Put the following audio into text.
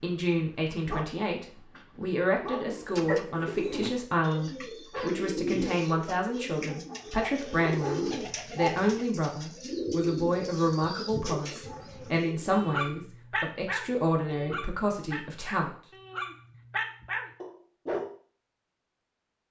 In June 1828, we erected a school on a fictitious island, which was to contain 1,000 children. Patrick Branwell, their only brother, was a boy of remarkable promise, and in some ways of extraordinary precocity of talent.